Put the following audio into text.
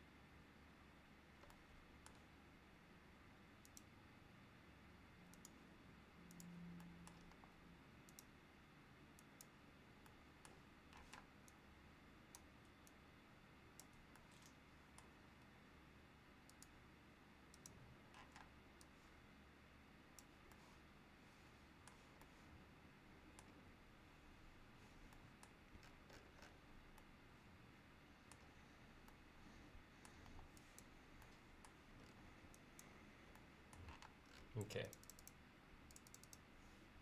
Okay.